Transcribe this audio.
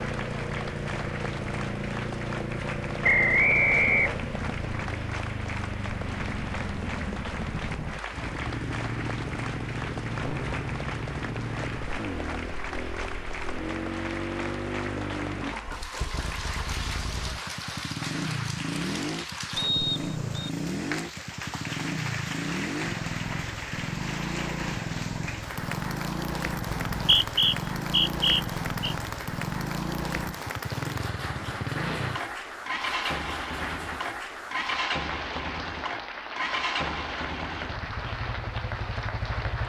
(no speech)